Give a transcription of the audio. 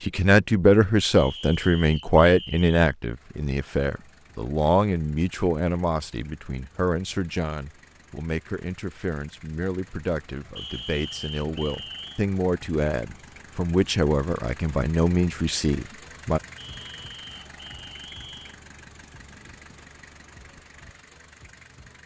She cannot do better herself than to remain quiet and inactive in the affair. The long and mutual animosity between her and Sir John will make her interference merely productive of debates and ill will. Nothing more to add, from which, however, I can by no means recede.